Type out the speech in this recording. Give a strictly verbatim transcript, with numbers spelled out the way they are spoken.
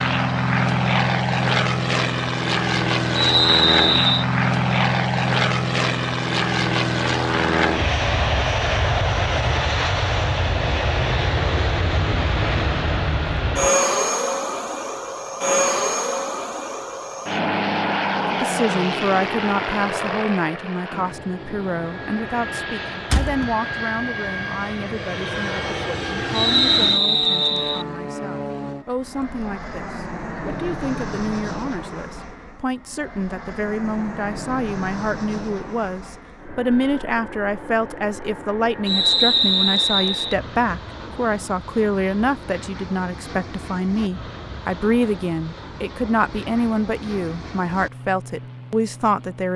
For I could not pass the whole night in my costume of Pierrot, and without speaking. I then walked around the room, eyeing everybody from head to foot, and calling the general attention upon myself. Oh, something like this. What do you think of the New Year honors list? Quite certain that the very moment I saw you, my heart knew who it was, but a minute after I felt as if the lightning had struck me when I saw you step back, for I saw clearly enough that you did not expect to find me. I breathe again. It could not be anyone but you. My heart felt it. Always thought that there